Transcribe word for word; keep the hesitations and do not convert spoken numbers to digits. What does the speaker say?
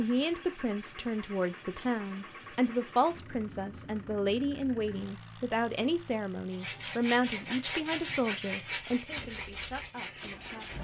He and the Prince turned towards the town, and the false Princess and the lady in waiting, without any ceremony, were mounted each behind a soldier and taken to be shut up in a castle.